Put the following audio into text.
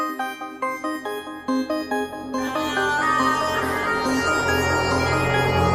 (no speech)